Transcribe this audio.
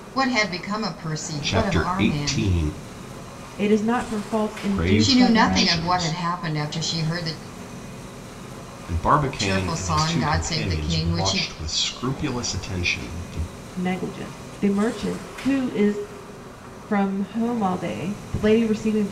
What had become of Percy? Chapter 18. It is not for faults induced. She knew nothing of what had happened after she heard the cheerful song, God Save the King, which he with scrupulous attention. Negligent. The merchant, who is from home all day, the lady receiving